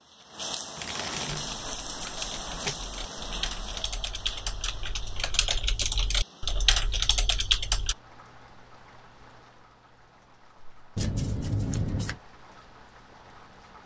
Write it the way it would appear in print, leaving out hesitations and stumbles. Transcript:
(no speech)